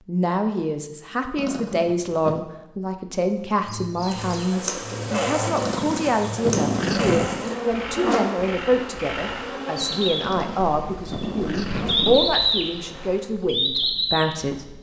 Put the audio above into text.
Now he is as happy as the day is long, like a tame cat in my hands, and has not cordiality enough to feel that when two men are in a boat together, as he and I are because of you, all that feeling should go to the wind. About it.